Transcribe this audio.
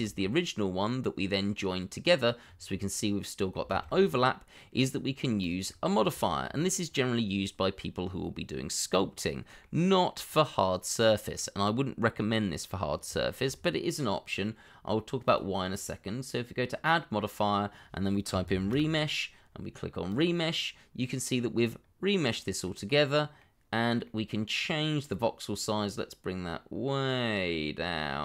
is the original one that we then joined together, so we can see we've still got that overlap, is that we can use a modifier, and this is generally used by people who will be doing sculpting, not for hard surface, and I wouldn't recommend this for hard surface, but it is an option. I'll talk about why in a second. So if we go to add modifier and then we type in remesh and we click on remesh, you can see that we've remeshed this all together, and we can change the voxel size. Let's bring that way down.